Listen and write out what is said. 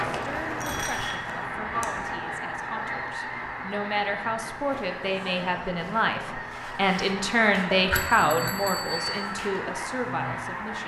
stern repression of frivolities as hunters, no matter how sportive they may have been in life, and in turn they cowed mortals into a servile submission.